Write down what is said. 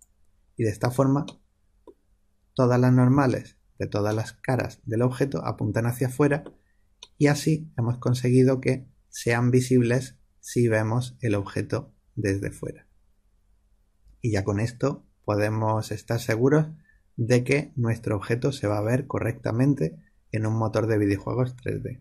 Y de esta forma, todas las normales de todas las caras del objeto apuntan hacia afuera y así hemos conseguido que sean visibles si vemos el objeto desde fuera. Y ya con esto podemos estar seguros de que nuestro objeto se va a ver correctamente en un motor de videojuegos 3D.